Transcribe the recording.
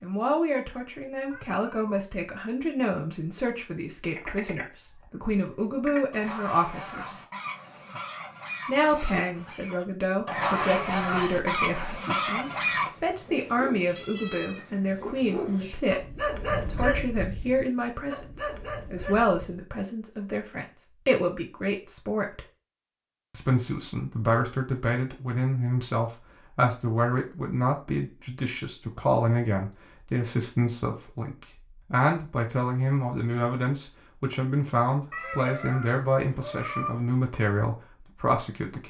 and while we are torturing them, Calico must take 100 gnomes and search for the escaped prisoners, the Queen of Oogaboo and her officers. Now, Pang, said Ruggedo, addressing the leader of the execution, fetch the army of Oogaboo and their queen from the pit, and torture them here in my presence, as well as in the presence of their friends. It will be great sport. Spensusen, the barrister, debated within himself as to whether it would not be judicious to call in again the assistance of Link, and by telling him of the new evidence which had been found, place him thereby in possession of new material to prosecute the case.